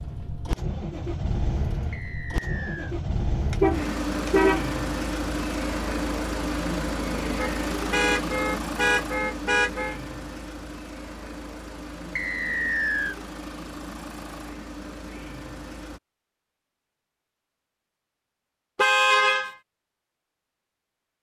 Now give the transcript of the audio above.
(no speech)